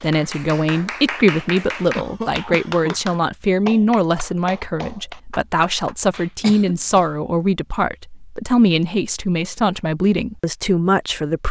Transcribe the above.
Then answered Gawain, "It grieveth me but little. Thy great words shall not fear me, nor lessen my courage. But thou shalt suffer teen and sorrow, or we depart. But tell me in haste who may staunch my bleeding." It was too much for the